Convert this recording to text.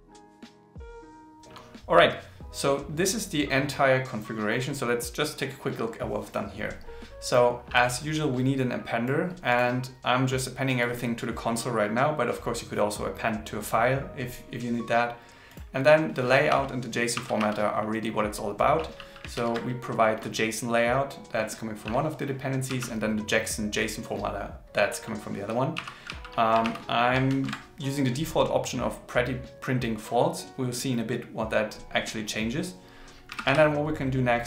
All right, so this is the entire configuration. So let's just take a quick look at what I've done here. So as usual, we need an appender, and I'm just appending everything to the console right now, but of course you could also append to a file if you need that. And then the layout and the JSON formatter are really what it's all about. So we provide the JSON layout that's coming from one of the dependencies, and then the Jackson JSON formatter that's coming from the other one. I'm using the default option of printing false. We'll see in a bit what that actually changes. And then what we can do next